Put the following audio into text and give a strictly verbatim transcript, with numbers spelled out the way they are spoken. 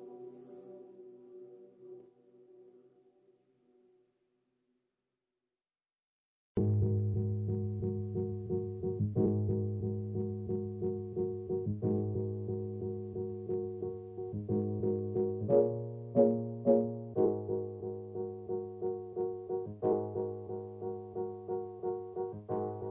(no speech)